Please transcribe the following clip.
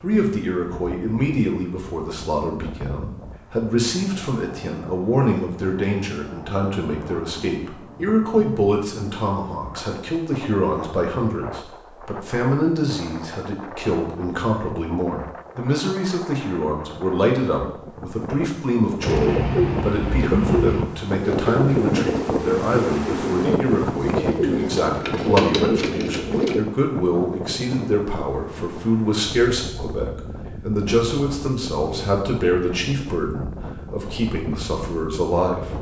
3 of the Iroquois, immediately before the slaughter began, had received from Etienne a warning of their danger in time to make their escape. Iroquois bullets and tomahawks had killed the Hurons by hundreds, but famine and disease had killed incomparably more. The miseries of the Hurons were lighted up with a brief gleam of joy, but it behooved them to make a timely retreat from their island before the Iroquois came to exact a bloody retribution. Their goodwill exceeded their power, for food was scarce in Quebec, and the Jesuits themselves had to bear the chief burden of keeping the sufferers alive.